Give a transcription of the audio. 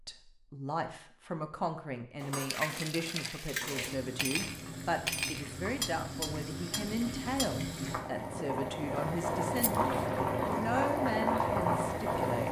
life from a conquering enemy on condition of perpetual servitude, but it is very doubtful whether he can entail that servitude on his descendants. No man can stipulate